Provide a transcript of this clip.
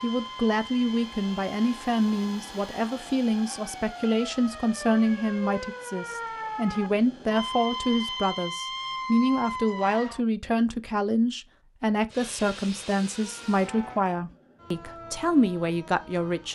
He would gladly weaken by any fair means whatever feelings or speculations concerning him might exist, and he went therefore to his brothers, meaning after a while to return to Kellynch and act as circumstances might require. "Tell me where you got your riches,"